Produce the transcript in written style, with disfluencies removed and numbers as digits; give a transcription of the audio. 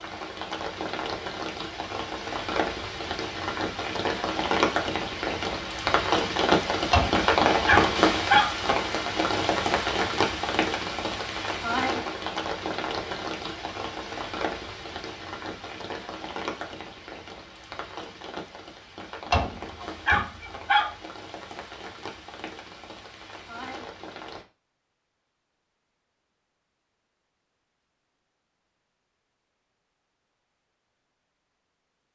(no speech)